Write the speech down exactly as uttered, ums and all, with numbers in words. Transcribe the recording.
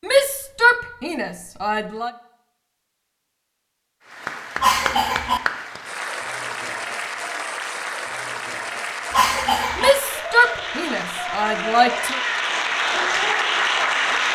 Mister Penis, I'd like... Mister Penis, I'd like to...